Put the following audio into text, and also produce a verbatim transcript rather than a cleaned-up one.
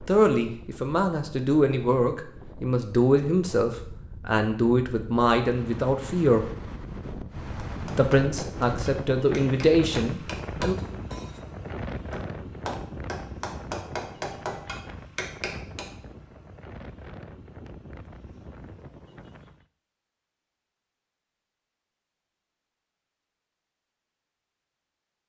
Thirdly, if a man has to do any work, he must do it himself, and do it with might and without fear. The prince accepted the invitation and